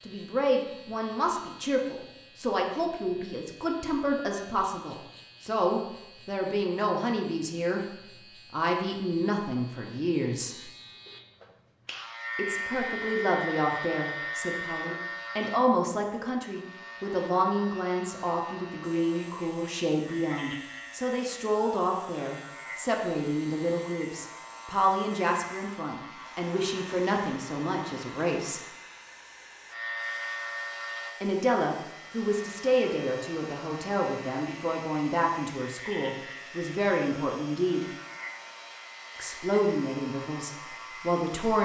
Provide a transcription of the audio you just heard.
To be brave, one must be cheerful, so I hope you will be as good-tempered as possible." So, there being no honey bees here, I've eaten nothing for years. "It's perfectly lovely off there," said Polly, "and almost like the country," with a longing glance off into the green, cool shade beyond. So they strolled off there, separating into little groups, Polly and Jasper in front, and wishing for nothing so much as a race. And Adela, who was to stay a day or two at the hotel with them before going back into her school, was very important indeed, exploding at intervals, while the torrent